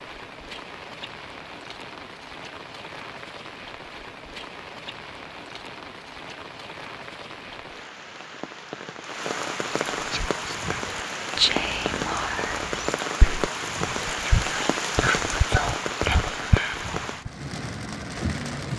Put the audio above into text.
(no speech)